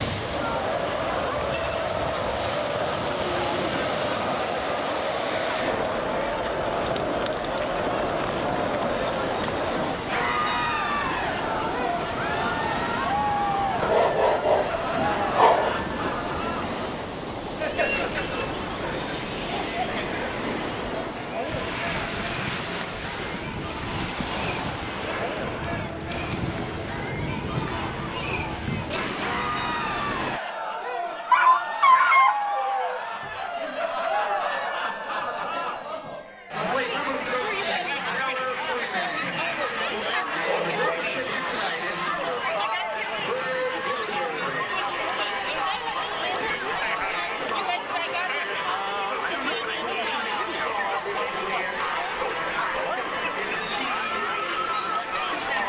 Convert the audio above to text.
(no speech)